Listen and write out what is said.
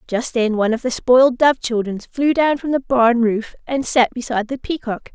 Just then one of the spoiled dove children flew down from the barn roof and sat beside the peacock.